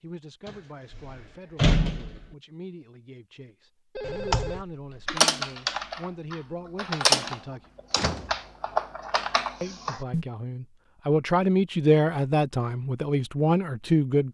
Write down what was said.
He was discovered by a squad of federal cavalry, which immediately gave chase. He was mounted on a Spanish horse, one that he had brought with him from Kentucky. Replied Calhoun. I will try to meet you there at that time with at least 1 or 2 good